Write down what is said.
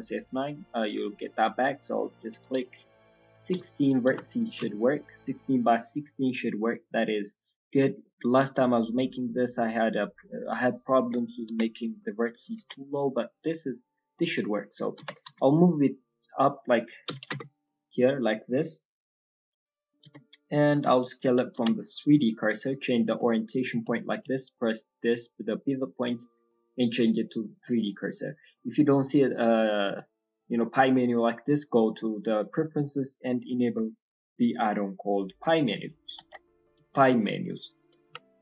F9, you'll get that back. So just click 16 vertices should work. 16 by 16 should work. That is good. The last time I was making this, I had problems with making the vertices too low, but this should work. So I'll move it up like here, like this, and I'll scale it from the 3D cursor. Change the orientation point like this. Press this with the pivot point and change it to the 3D cursor. If you don't see it, Pi menu like this, go to the preferences and enable the add-on called Pi menus.